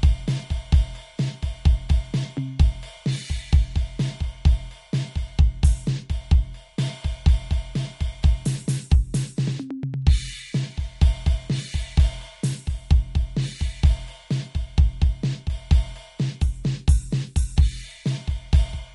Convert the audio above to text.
(no speech)